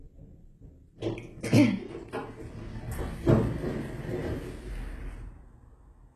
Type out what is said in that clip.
(no speech)